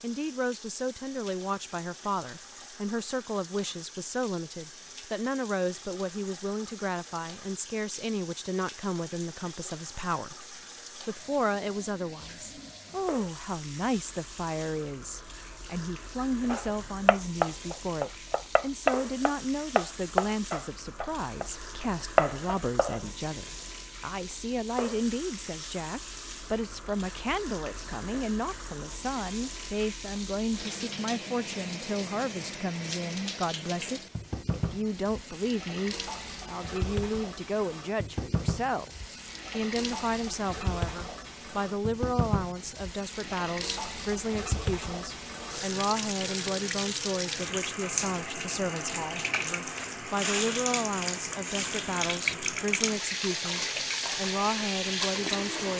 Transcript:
Indeed, Rose was so tenderly watched by her father, and her circle of wishes was so limited, that none arose but what he was willing to gratify, and scarce any which did not come within the compass of his power. With Flora it was otherwise. "Oh, how nice the fire is!" And he flung himself on his knees before it, and so did not notice the glances of surprise cast by the robbers at each other. "I see a light indeed," says Jack, "but it's from a candle it's coming, and not from the sun. Faith, I'm going to seek my fortune till harvest comes in, God bless it. If you don't believe me, I'll give you leave to go and judge for yourselves." He indemnified himself, however, by the liberal allowance of desperate battles, grisly executions, and raw head and bloody bone stories with which he astonished the servants' hall. By the liberal allowance of desperate battles, grisly executions, and raw head and bloody bone stories